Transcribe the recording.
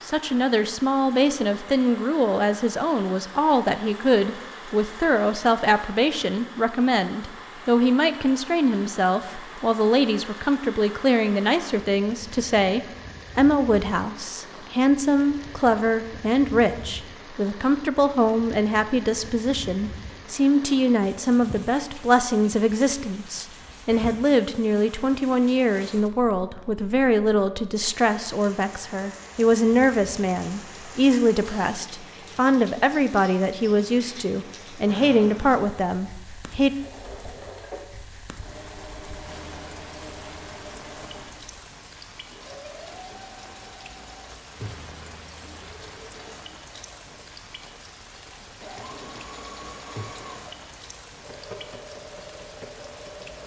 Such another small basin of thin gruel as his own was all that he could, with thorough self-approbation, recommend, though he might constrain himself, while the ladies were comfortably clearing the nicer things, to say, "Emma Woodhouse, handsome, clever, and rich, with a comfortable home and happy disposition, seemed to unite some of the best blessings of existence, and had lived nearly 21 years in the world with very little to distress or vex her. He was a nervous man, easily depressed, fond of everybody that he was used to, and hating to part with them.